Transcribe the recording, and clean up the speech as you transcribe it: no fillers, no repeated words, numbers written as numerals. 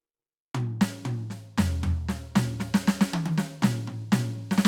(no speech)